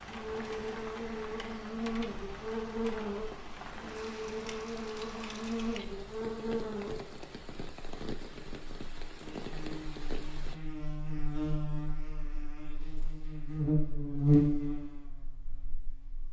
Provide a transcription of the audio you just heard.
(no speech)